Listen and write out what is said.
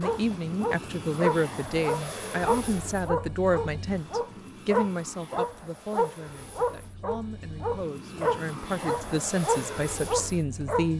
In the evening, after the labor of the day, I often sat at the door of my tent, giving myself up to the full enjoyment of that calm and repose which are imparted to the senses by such scenes as these.